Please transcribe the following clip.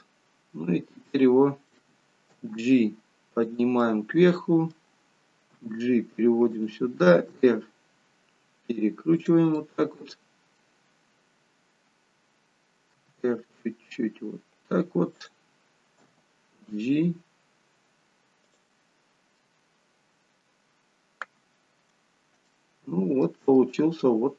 Ну и теперь его G поднимаем кверху. G переводим сюда. R перекручиваем вот так вот. R чуть-чуть вот так вот. G. Ну вот получился вот